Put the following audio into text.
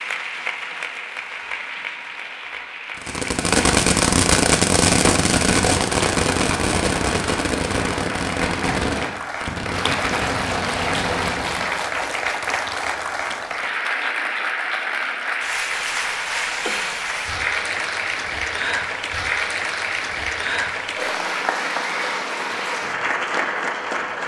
(no speech)